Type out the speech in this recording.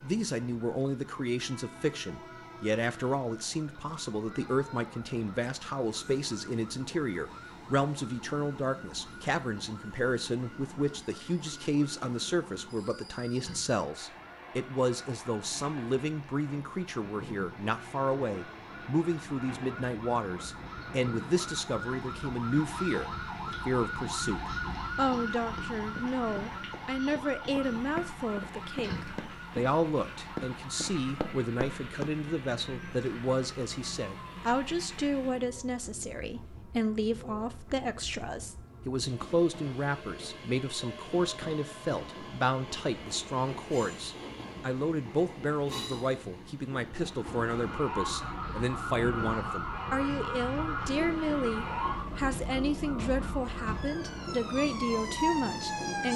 These I knew were only the creations of fiction, yet after all it seemed possible that the Earth might contain vast hollow spaces in its interior, realms of eternal darkness, caverns in comparison with which the hugest caves on the surface were but the tiniest cells. It was as though some living, breathing creature were here, not far away, moving through these midnight waters, and with this discovery there came a new fear, the fear of pursuit. Oh, Doctor, no. I never ate a mouthful of the cake. They all looked, and could see, where the knife had cut into the vessel, that it was as he said. I'll just do what is necessary, and leave off the extras. It was enclosed in wrappers, made of some coarse kind of felt, bound tight with strong cords. I loaded both barrels of the rifle, keeping my pistol for another purpose, and then fired one of them. Are you ill, dear Millie? Has anything dreadful happened? A great deal too much, and